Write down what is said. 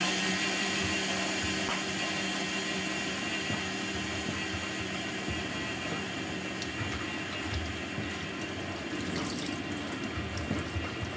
(no speech)